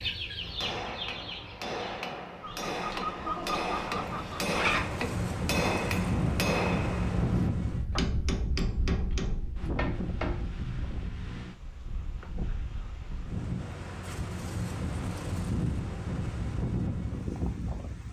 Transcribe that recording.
(no speech)